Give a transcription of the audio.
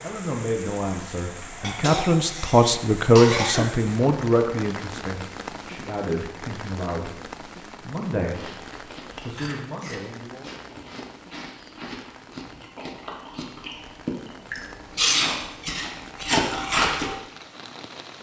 I don't know, made no answer, and Catherine's thoughts recurring to something more directly interesting, she added, thinking aloud. Monday. As soon as Monday, you won't.